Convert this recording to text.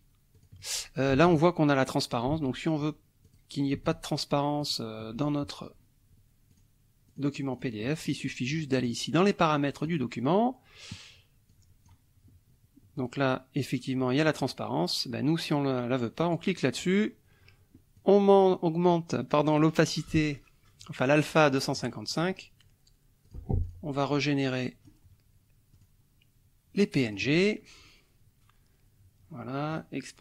Là on voit qu'on a la transparence, donc si on veut qu'il n'y ait pas de transparence dans notre document PDF, il suffit juste d'aller ici dans les paramètres du document. Donc là effectivement il y a la transparence, nous si on ne la veut pas, on clique là-dessus, on augmente l'opacité, enfin l'alpha à 255, on va régénérer les PNG, voilà,